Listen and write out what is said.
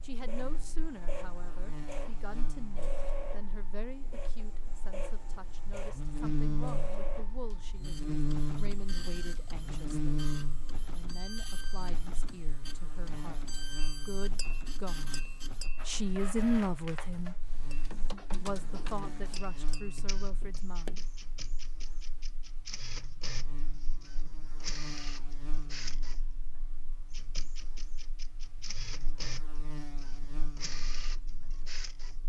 She had no sooner, however, begun to knit than her very acute sense of touch noticed something wrong with the wool she was knitting. Raymond waited anxiously, and then applied his ear to her heart. Good God, she is in love with him, was the thought that rushed through Sir Wilfrid's mind.